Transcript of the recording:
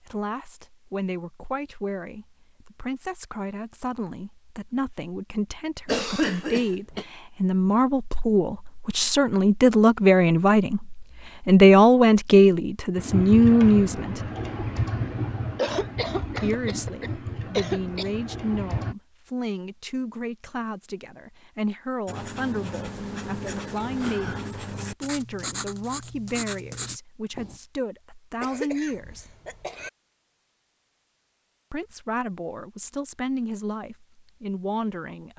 At last, when they were quite weary, the princess cried out suddenly that nothing would content her but to bathe in the marble pool, which certainly did look very inviting, and they all went gaily to this new amusement. Furiously did the enraged gnome fling 2 great clouds together and hurl a thunderbolt after the flying maiden, splintering the rocky barriers which had stood 1,000 years. Prince Ratibor was still spending his life in wandering